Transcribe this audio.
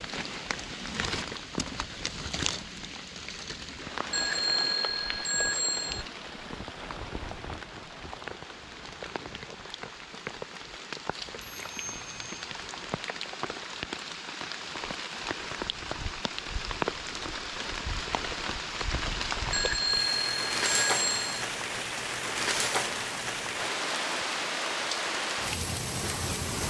(no speech)